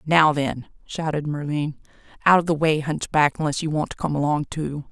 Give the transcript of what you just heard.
"Now then," shouted Merlin, "out of the way, Hunchback, unless you want to come along too."